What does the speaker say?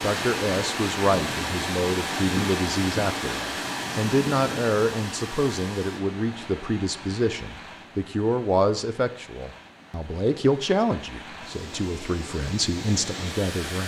Dr. S. was right in his mode of treating the disease after, and did not err in supposing that it would reach the predisposition. The cure was effectual. "Now, Blake, he'll challenge you," said 2 or 3 friends who instantly gathered around.